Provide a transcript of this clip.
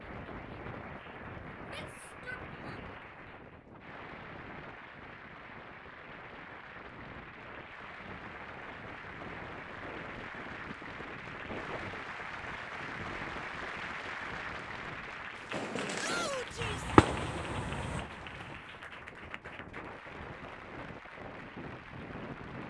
(no speech)